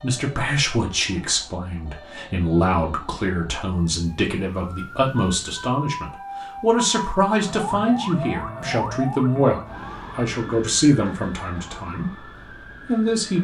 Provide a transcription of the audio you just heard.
"Mr. Bashwood," she exclaimed, in loud, clear tones indicative of the utmost astonishment. "What a surprise to find you here!" "I shall treat them well. I shall go to see them from time to time." And this he